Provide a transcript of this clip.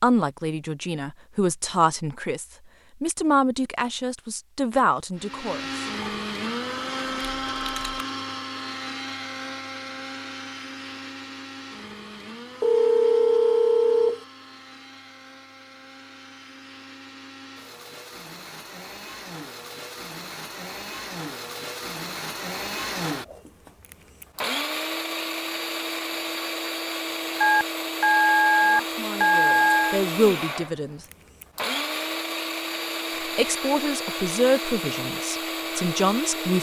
Unlike Lady Georgina, who was tart and crisp, Mr. Marmaduke Ashurst was devout and decorous. There will be dividends. Exporters of preserved provisions. St. John's, New